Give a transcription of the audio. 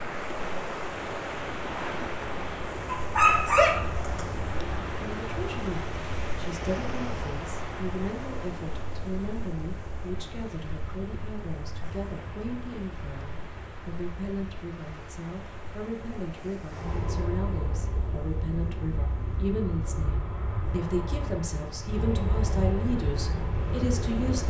Eventually, she studied my face with a mental effort to remember me, which gathered her pretty eyebrows together quaintly and frowned. A repellent river itself, a repellent river in its surroundings, a repellent river even in its name. If they give themselves even to hostile leaders, it is to use